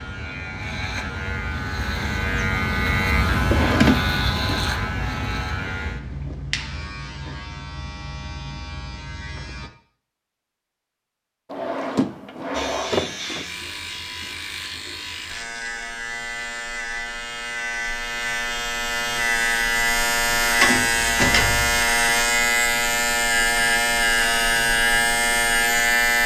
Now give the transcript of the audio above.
(no speech)